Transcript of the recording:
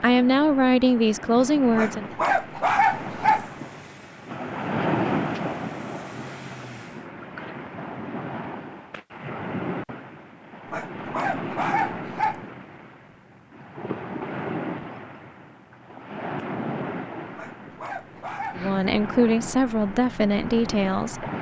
I am now writing these closing words and including several definite details.